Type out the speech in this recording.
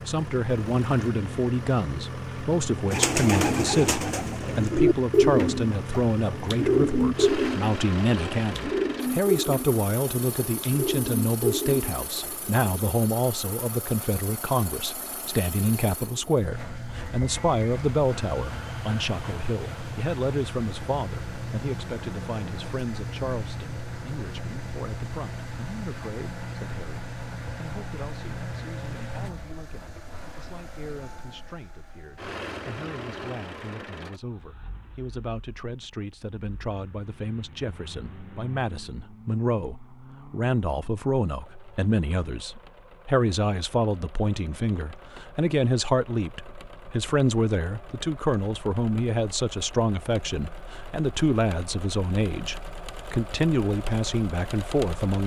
Sumter had 140 guns, most of which commanded the city, and the people of Charleston had thrown up great earthworks, mounting many cannon. Harry stopped a while to look at the ancient and noble State House, now the home also of the Confederate Congress, standing in Capitol Square, and the spire of the bell tower on Shockoe Hill. He had letters from his father, and he expected to find his friends at Charleston, in Richmond, or at the front. "I'm not afraid," said Harry. "I hope that I'll see Aunt Susan and all of you again." A slight air of constraint appeared, and Harry was glad when the day was over. He was about to tread streets that had been trod by the famous Jefferson, by Madison, Monroe, Randolph of Roanoke, and many others. Harry's eyes followed the pointing finger, and again his heart leaped. His friends were there, the 2 colonels for whom he had such a strong affection, and the 2 lads of his own age, continually passing back and forth among